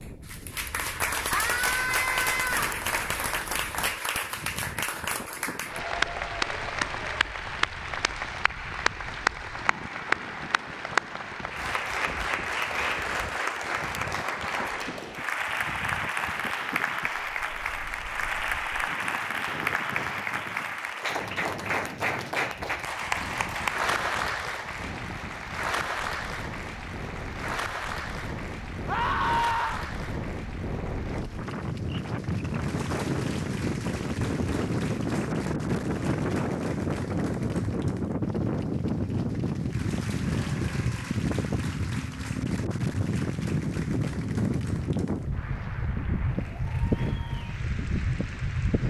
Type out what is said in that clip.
(no speech)